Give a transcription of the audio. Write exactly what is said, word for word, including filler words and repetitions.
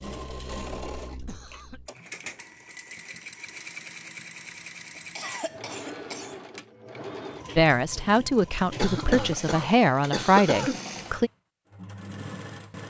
Embarrassed how to account for the purchase of a hare on a Friday.